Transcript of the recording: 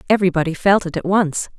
Everybody felt it at once.